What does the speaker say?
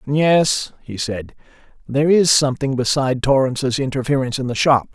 "Yes," he said, "there is something beside Torrance's interference in the shop.